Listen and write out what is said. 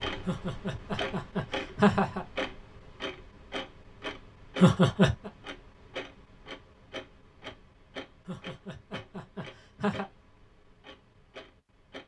(no speech)